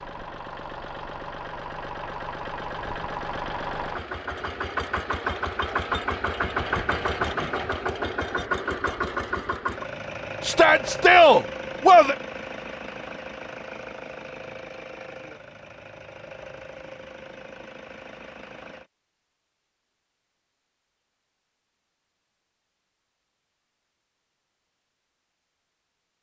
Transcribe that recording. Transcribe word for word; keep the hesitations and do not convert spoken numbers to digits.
Stand still! Well, the...